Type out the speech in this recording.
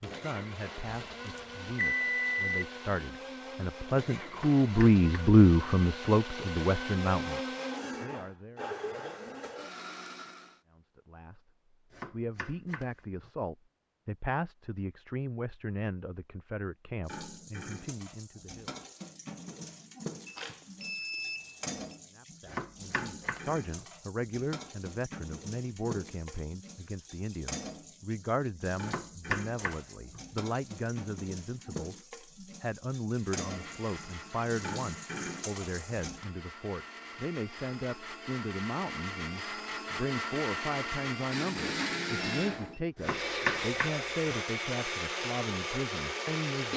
The sun had passed its zenith when they started, and a pleasant, cool breeze blew from the slopes of the western mountains. "We are there," announced at last. "We have beaten back the assault." They passed to the extreme western end of the Confederate camp and continued into the hills. The sergeant, a regular and a veteran of many border campaigns against the Indians, regarded them benevolently. The light guns of the Invincibles had unlimbered on the slope and fired once over their heads into the fort. "They may send up into the mountains and bring 4 or 5 times our numbers. If the Yankees take us, they can't say that they captured a slovenly prisoner."